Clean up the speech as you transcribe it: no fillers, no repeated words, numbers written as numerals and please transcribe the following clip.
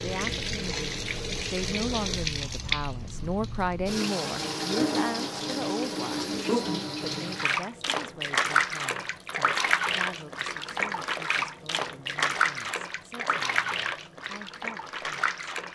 The African stayed no longer near the palace, nor cried any more. He advanced to the old one, but made the best of his way back home. Basil to see so much Princess Gold in the mountains, said to him, "I thought